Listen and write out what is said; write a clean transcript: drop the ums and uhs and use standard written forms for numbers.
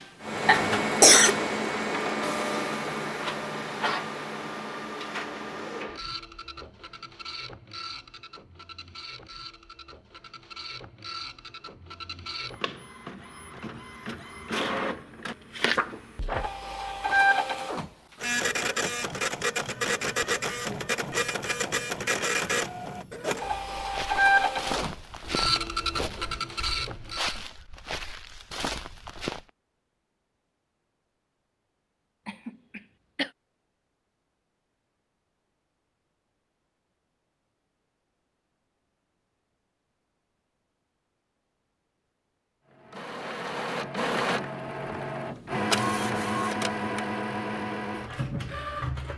(no speech)